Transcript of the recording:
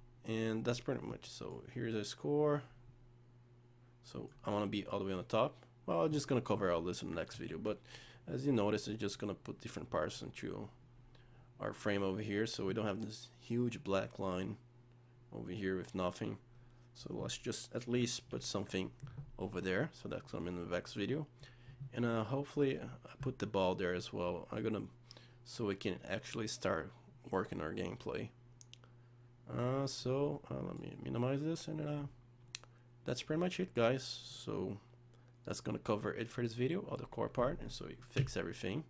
And that's pretty much. So here's a score. So I want to be all the way on the top. Well, I'm just going to cover all this in the next video, but as you notice, it's just going to put different parts into our frame over here, so we don't have this huge black line over here with nothing. So let's just at least put something over there. So that's coming in the next video, and hopefully I put the ball there as well. So we can actually start working our gameplay. Let me minimize this, and that's pretty much it, guys. So that's gonna cover it for this video, all the core part, and so you fix everything.